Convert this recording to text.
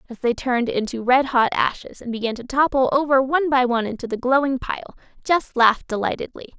as they turned into red-hot ashes and began to topple over one by one into the glowing pile. Jess laughed delightedly.